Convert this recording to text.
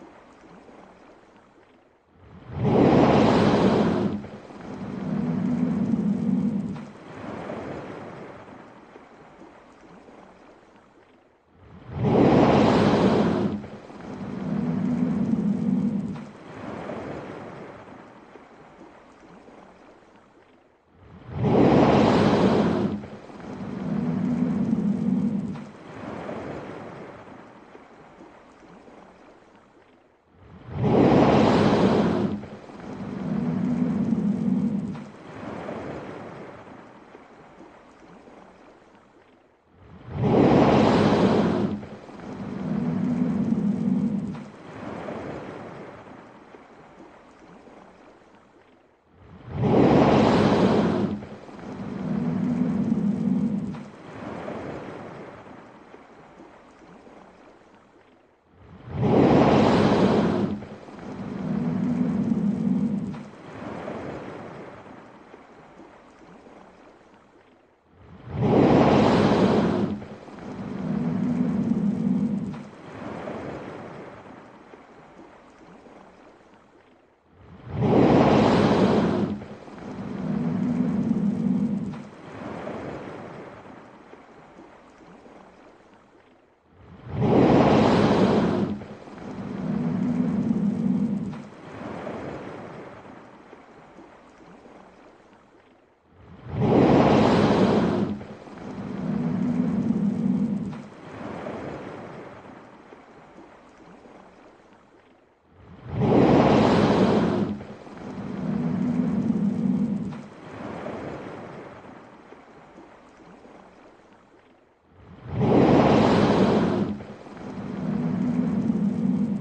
(no speech)